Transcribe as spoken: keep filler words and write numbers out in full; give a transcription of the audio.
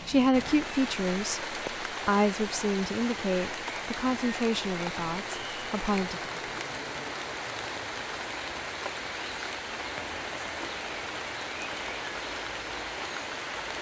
She had acute features, eyes which seemed to indicate the concentration of her thoughts upon a